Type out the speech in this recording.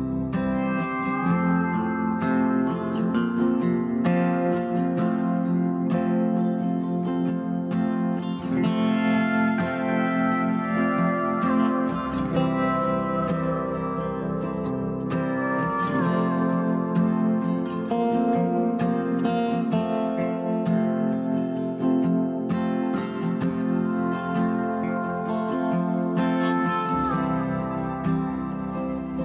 (no speech)